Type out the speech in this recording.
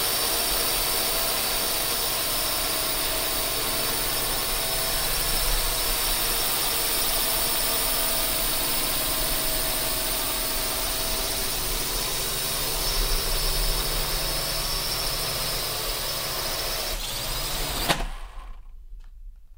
(no speech)